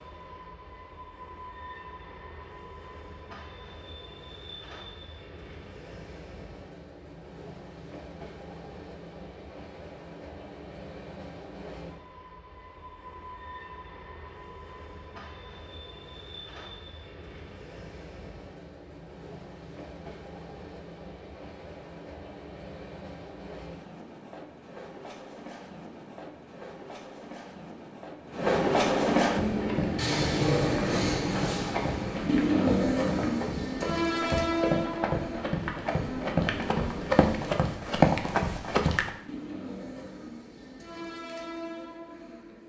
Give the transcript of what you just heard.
(no speech)